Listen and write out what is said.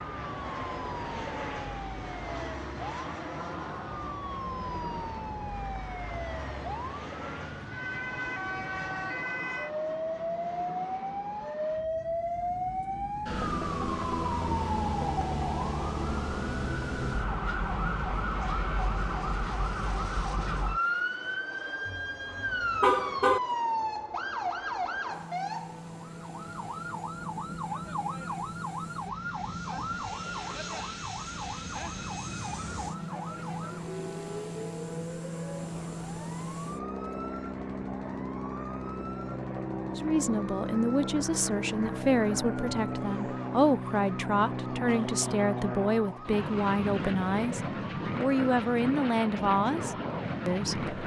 Reasonable in the witch's assertion that fairies would protect them. "Oh," cried Trot, turning to stare at the boy with big, wide-open eyes. "Were you ever in the Land of Oz?"